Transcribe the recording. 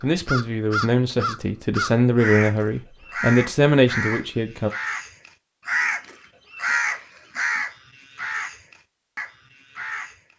From this point of view, there was no necessity to descend the river in a hurry, and the determination to which he had come